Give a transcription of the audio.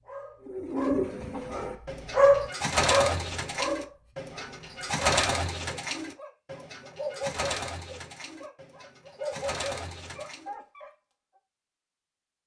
(no speech)